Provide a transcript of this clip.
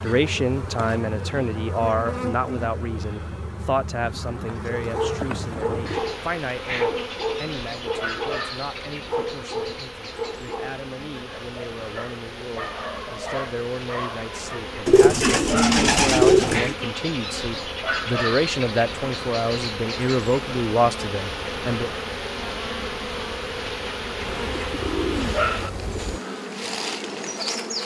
Duration, time, and eternity are, not without reason, thought to have something very abstruse in their nature, finite in any magnitude, holds not any proportion to infinite. With Adam and Eve, when they were alone in the world, instead of their ordinary night's sleep, had passed 24 hours in one continued sleep, the duration of that 24 hours had been irrevocably lost to them, and